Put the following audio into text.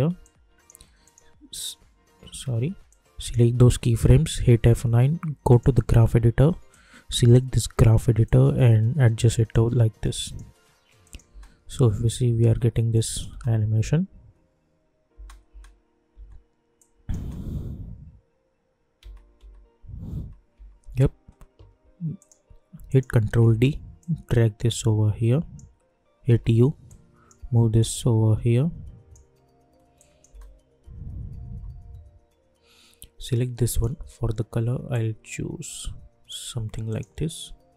select those keyframes, hit F9, go to the graph editor, select this graph editor and adjust it to like this. So if you see, we are getting this animation. Yep, hit Ctrl D, drag this over here, hit U, move this over here, select this one. For the color, I'll choose something like this.